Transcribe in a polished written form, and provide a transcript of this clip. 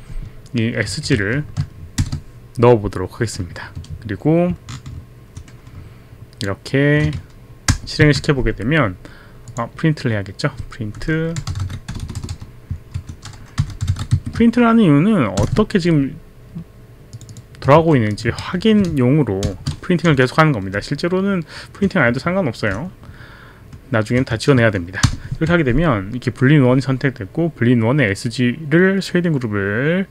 이 SG를 넣어 보도록 하겠습니다. 그리고 이렇게 실행을 시켜 보게 되면 프린트를 해야겠죠. 프린트를 하는 이유는 어떻게 지금 돌아가고 있는지 확인용으로 프린팅을 계속 하는 겁니다. 실제로는 프린팅 안 해도 상관없어요. 나중엔 다 지원해야 됩니다. 이렇게 하게 되면 이렇게 블린1이 선택됐고 블린1의 SG를 쉐이딩 그룹을